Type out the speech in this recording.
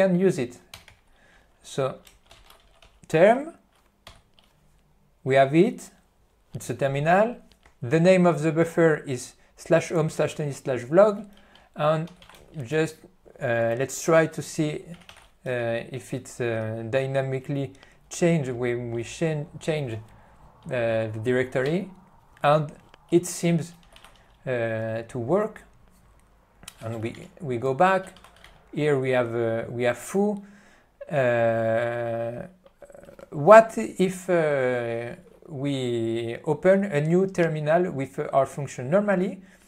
can use it. So term, we have it, it's a terminal. The name of the buffer is /home/Tony/vlog, and just let's try to see if it's dynamically changed when we change the directory, and it seems to work. And we go back. Here we have foo. What if we open a new terminal with our function? Normally,